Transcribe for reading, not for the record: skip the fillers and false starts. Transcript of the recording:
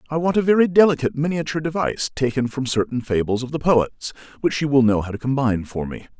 I want a very delicate miniature device taken from certain fables of the poets, which you will know how to combine for me.